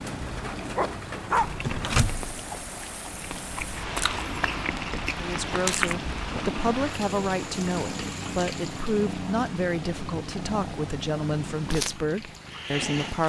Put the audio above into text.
Grosser. The public have a right to know it, but it proved not very difficult to talk with a gentleman from Pittsburgh. There's in the park.